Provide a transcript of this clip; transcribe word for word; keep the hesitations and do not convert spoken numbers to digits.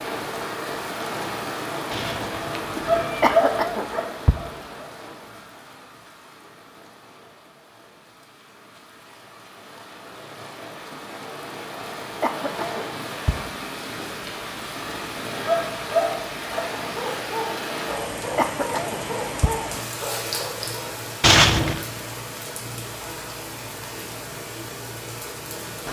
(no speech)